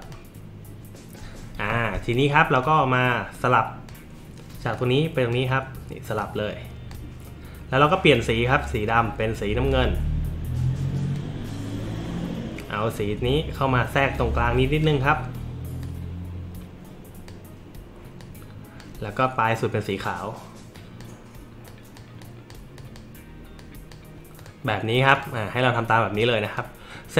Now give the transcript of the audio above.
ทีนี้ครับเราก็มาสลับจากตรงนี้ไปตรงนี้ครับนี่สลับเลยแล้วเราก็เปลี่ยนสีครับสีดำเป็นสีน้ำเงินเอาสีนี้เข้ามาแทรกตรงกลางนิดนึงครับแล้วก็ปลายสุดเป็นสีขาวแบบนี้ครับให้เราทำตามแบบนี้เลยนะครับ